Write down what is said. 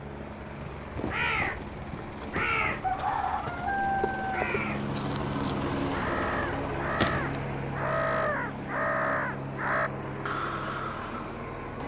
(no speech)